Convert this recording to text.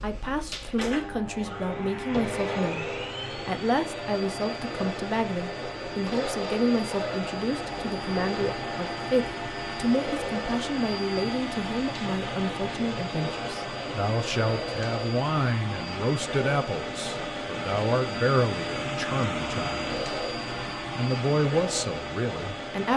I passed through many countries without making myself known. At last, I resolved to come to Baghdad, in hopes of getting myself introduced to the commander of the faith, to meet his compassion by relating to him my unfortunate adventures. Thou shalt have wine and roasted apples, for thou art verily a charming child. And the boy was so, really. And